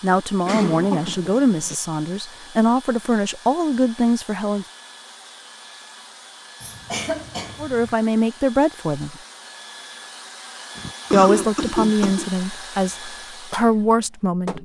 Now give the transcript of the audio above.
Now tomorrow morning I shall go to Mrs. Saunders and offer to furnish all the good things for Helen. Order if I may make their bread for them. She always looked upon the incident as her worst moment.